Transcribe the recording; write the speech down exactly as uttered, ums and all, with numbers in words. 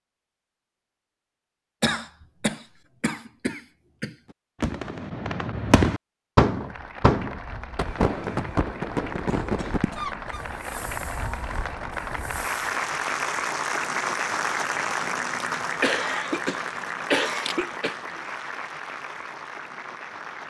(no speech)